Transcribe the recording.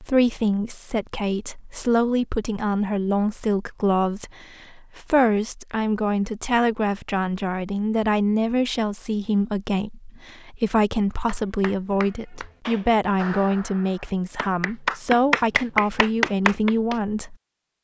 "3 things," said Kate, slowly putting on her long silk gloves. "First, I'm going to telegraph John Jardine that I never shall see him again, if I can possibly avoid it. You bet I'm going to make things hum, so I can offer you anything you want."